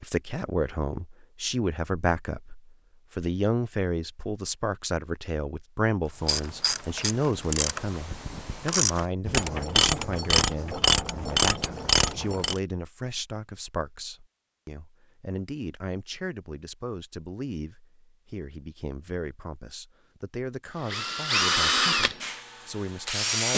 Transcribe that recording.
If the cat were at home, she would have her back up, for the young fairies pull the sparks out of her tail with bramble thorns, and she knows when they are coming. Never mind, we shall find her again, and by that time she will have laid in a fresh stock of sparks. And indeed I am charitably disposed to believe," here he became very pompous, "that they are the cause of all your bad company, so we must have them all